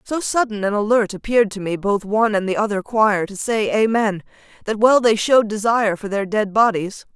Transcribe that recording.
So sudden and alert appeared to me both one and the other choir to say Amen, that well they showed desire for their dead bodies.